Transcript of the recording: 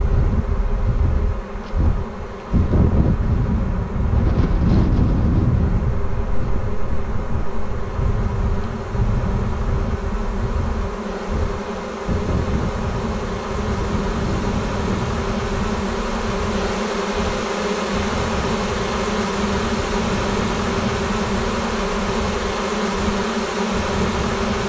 (no speech)